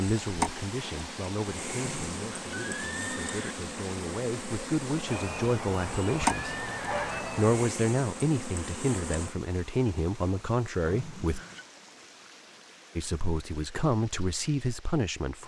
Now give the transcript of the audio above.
miserable condition, while nobody came to him nor saluted him as they did at his going away with good wishes of joyful acclamations. Nor was there now anything to hinder them from entertaining him. On the contrary, they supposed he was come to receive his punishment